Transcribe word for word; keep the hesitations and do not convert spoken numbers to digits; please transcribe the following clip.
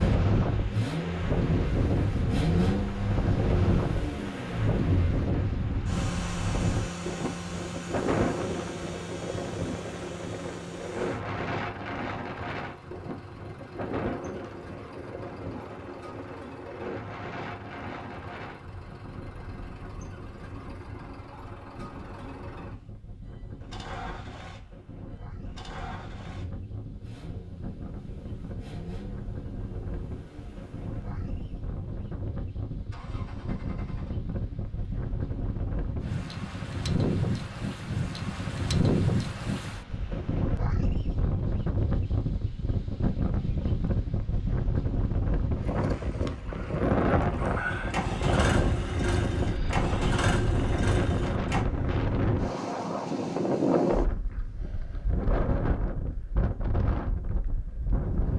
(no speech)